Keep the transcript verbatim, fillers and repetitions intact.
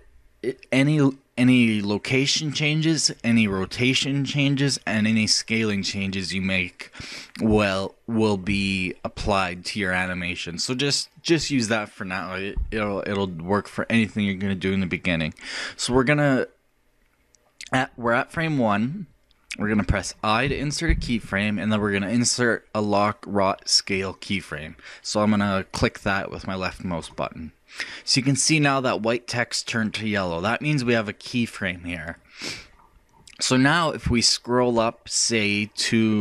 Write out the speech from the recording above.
any any location changes, any rotation changes, and any scaling changes you make will will be applied to your animation. So just just use that for now. It, it'll it'll work for anything you're gonna do in the beginning. So we're gonna at we're at frame one. We're gonna press I to insert a keyframe, and then we're gonna insert a lock rot scale keyframe. So I'm gonna click that with my left mouse button. So you can see now that white text turned to yellow. That means we have a keyframe here. So now if we scroll up, say, to